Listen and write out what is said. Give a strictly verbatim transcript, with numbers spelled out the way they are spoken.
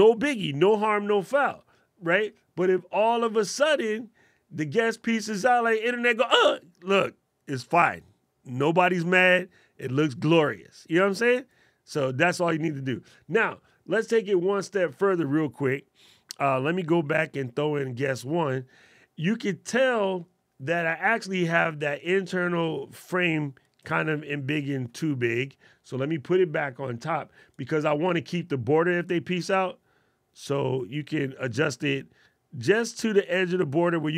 no biggie, no harm, no foul, right? But if all of a sudden the guest pieces out, like internet go, uh, look, it's fine. Nobody's mad. It looks glorious. You know what I'm saying? So that's all you need to do. Now, let's take it one step further real quick. Uh, let me go back and throw in guest one. You could tell that I actually have that internal frame kind of in big and too big. So let me put it back on top because I want to keep the border if they piece out. So you can adjust it just to the edge of the border where you